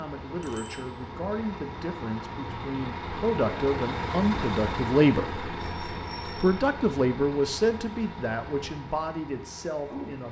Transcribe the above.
economic literature regarding the difference between productive and unproductive labor. Productive labor was said to be that which embodied itself in a